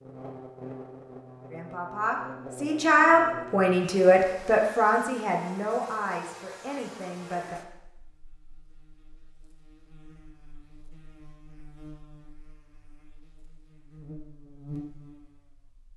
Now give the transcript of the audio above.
Grandpapa, see, child, pointing to it, but Phronsie had no eyes for anything but the...